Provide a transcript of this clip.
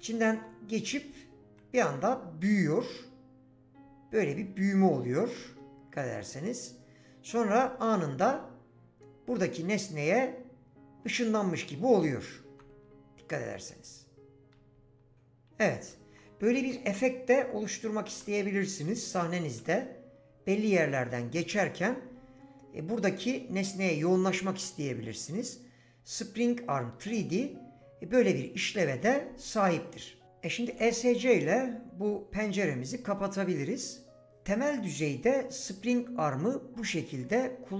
İçinden geçip bir anda büyüyor. Böyle bir büyüme oluyor. Dikkat ederseniz. Sonra anında buradaki nesneye ışınlanmış gibi oluyor. Dikkat ederseniz. Evet. Böyle bir efekt de oluşturmak isteyebilirsiniz sahnenizde. Belli yerlerden geçerken buradaki nesneye yoğunlaşmak isteyebilirsiniz. Spring Arm 3D böyle bir işleve de sahiptir. Şimdi ESC ile bu penceremizi kapatabiliriz. Temel düzeyde Spring Arm'ı bu şekilde kullanabiliriz.